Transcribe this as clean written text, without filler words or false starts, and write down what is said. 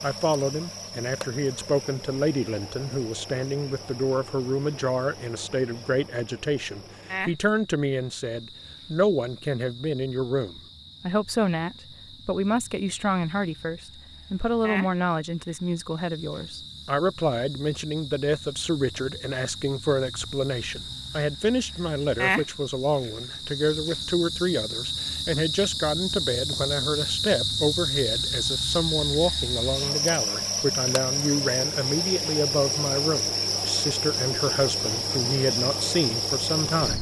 I followed him, and after he had spoken to Lady Linton, who was standing with the door of her room ajar in a state of great agitation, he turned to me and said, "No one can have been in your room." "I hope so, Nat, but we must get you strong and hearty first, and put a little more knowledge into this musical head of yours," I replied, mentioning the death of Sir Richard and asking for an explanation. I had finished my letter, which was a long one, together with 2 or 3 others, and had just gotten to bed when I heard a step overhead as if someone walking along the gallery, which I now knew ran immediately above my room, Sister and her husband, whom he had not seen for some time.